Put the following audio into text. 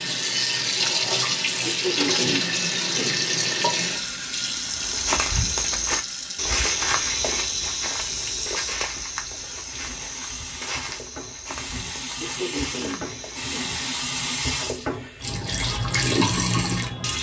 (no speech)